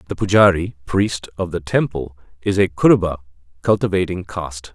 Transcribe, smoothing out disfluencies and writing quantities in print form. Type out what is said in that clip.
The pujari, priest of the temple, is a Kuruba, cultivating caste.